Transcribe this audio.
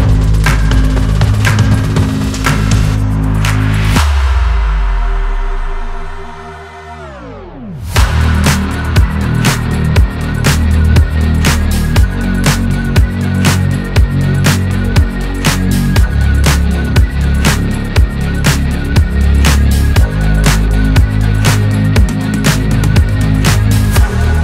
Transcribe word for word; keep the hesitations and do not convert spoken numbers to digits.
(no speech)